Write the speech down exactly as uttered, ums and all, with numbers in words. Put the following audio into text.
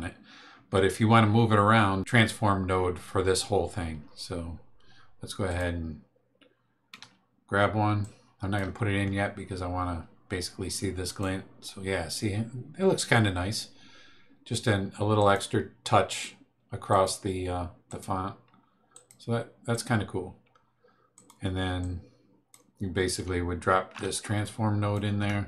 it. But if you want to move it around, transform node for this whole thing. So let's go ahead and grab one. I'm not going to put it in yet because I want to basically see this glint. So yeah, see, it looks kind of nice. Just an, a little extra touch across the uh, the font. So that that's kind of cool. And then you basically would drop this transform node in there.